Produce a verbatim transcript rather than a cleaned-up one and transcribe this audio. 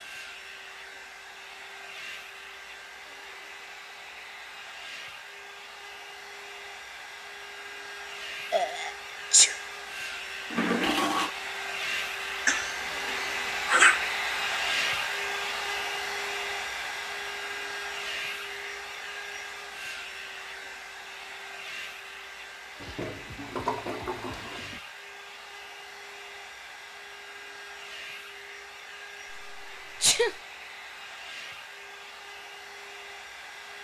Phew.